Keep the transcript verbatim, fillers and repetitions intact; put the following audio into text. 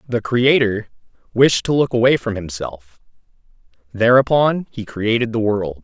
The Creator wished to look away from himself. Thereupon, he created the world.